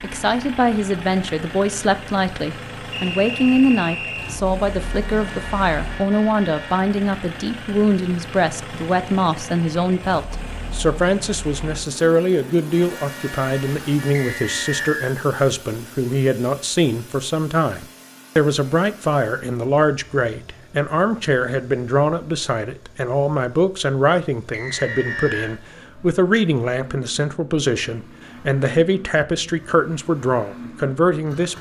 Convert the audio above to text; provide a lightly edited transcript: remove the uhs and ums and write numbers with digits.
Excited by his adventure, the boy slept lightly, and waking in the night, saw by the flicker of the fire Onawandah binding up a deep wound in his breast with wet moss and his own pelt. Sir Francis was necessarily a good deal occupied in the evening with his sister and her husband, whom he had not seen for some time. There was a bright fire in the large grate. An armchair had been drawn up beside it, and all my books and writing things had been put in, with a reading lamp in the central position, and the heavy tapestry curtains were drawn, converting this